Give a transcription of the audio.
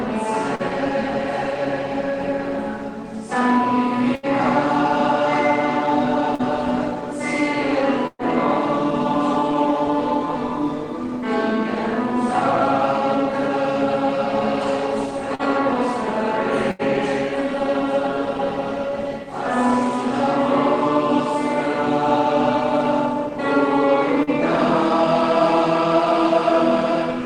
(no speech)